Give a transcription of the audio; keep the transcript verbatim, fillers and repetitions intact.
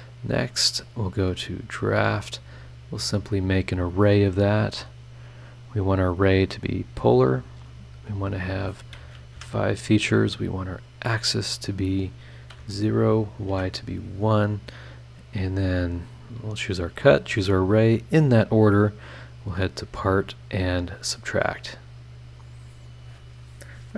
Next, we'll go to draft. We'll simply make an array of that. We want our array to be polar. We want to have five features. We want our axis to be zero, y to be one, and then we'll choose our cut, choose our array in that order. We'll head to part and subtract.